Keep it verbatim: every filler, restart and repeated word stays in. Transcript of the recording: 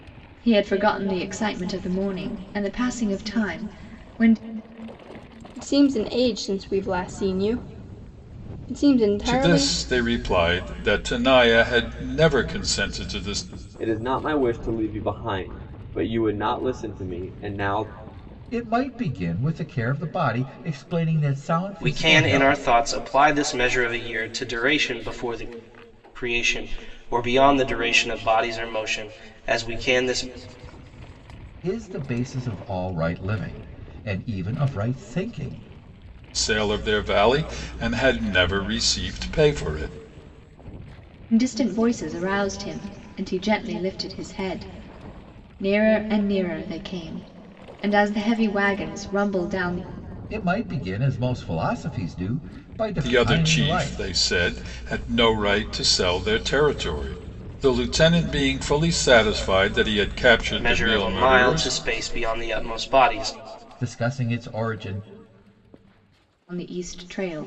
He had forgotten the excitement of the morning, and the passing of time, when... It seems an age since we've last seen you. It seems entirely... To this they replied that Tenaya had never consented to this. It is not my wish to leave you behind, but you would not listen to me, and now... It might begin with the care of the body, explaining that sound... We can, in our thoughts, apply this measure of a year to duration before the creation, or beyond the duration of bodies or motion, as we can this... is the basis of all right living, and even of right thinking. Sale of their valley, and had never received pay for it. Distant voices aroused him, and he gently lifted his head. Nearer and nearer they came, and as the heavy wagons rumbled down... It might begin, as most philosophies do, by defining the other chief, life. They said, had no right to sell their territory. The lieutenant being fully satisfied that he had captured measure the real of a mile murderers, to space beyond the utmost bodies. Discussing its origin. On the East Trail.